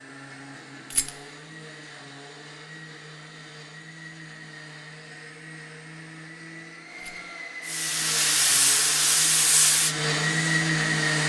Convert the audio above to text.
(no speech)